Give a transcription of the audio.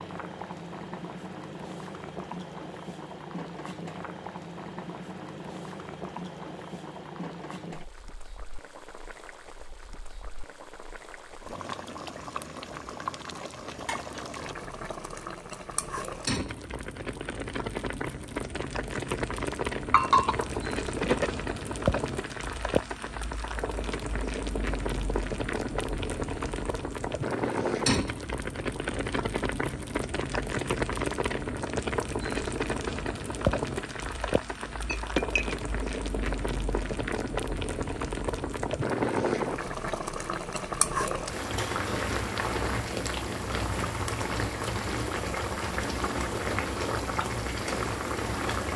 (no speech)